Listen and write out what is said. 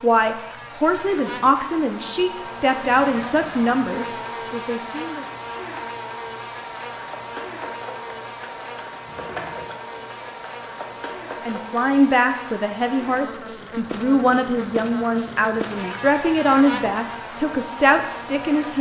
Why, horses and oxen and sheep stepped out in such numbers that they seemed to... And flying back with a heavy heart, he drew one of his young ones out of the net, wrapping it on his back, took a stout stick in his hand,